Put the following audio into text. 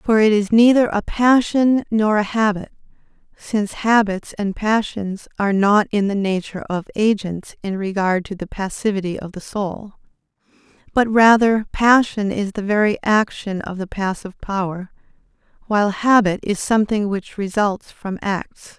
For it is neither a passion nor a habit, since habits and passions are not in the nature of agents in regard to the passivity of the soul, but rather passion is the very action of the passive power, while habit is something which results from acts.